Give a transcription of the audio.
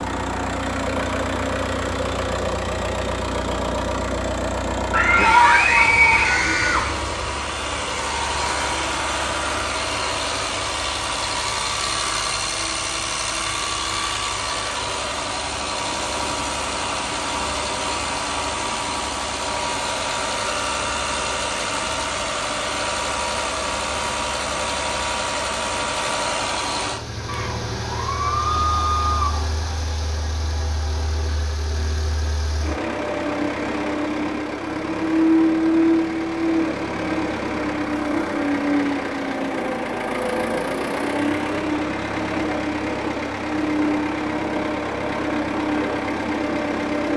(no speech)